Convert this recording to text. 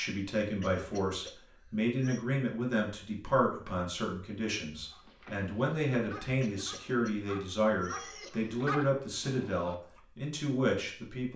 should be taken by force, made an agreement with them to depart upon certain conditions. And when they had obtained the security they desired, they delivered up the citadel, into which the people